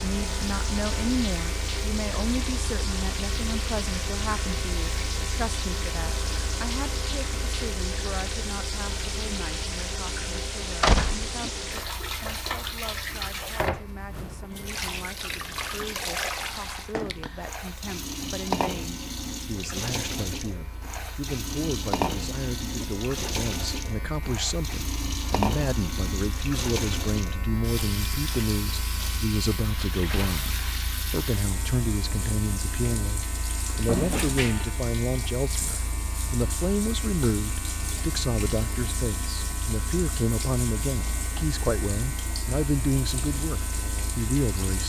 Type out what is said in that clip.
need not know any more. You may only be certain that nothing unpleasant will happen to you. Trust me for that. I had to take a decision, for I could not pass the whole night in my coffin with the world, and without my self-love tried hard to imagine some reason likely to disprove the possibility of that contempt, but in vain. He was lashed by fear, driven forward by the desire to get the work at once and accomplish something, and maddened by the refusal of his brain to do more than repeat the news. He was about to go blind. Birkenhow turned to his companions appealingly, and they left the room to find lunch elsewhere. When the flame was removed, Dick saw the doctor's face, and the fear came upon him again. He's quite well, and I've been doing some good work. He reeled where he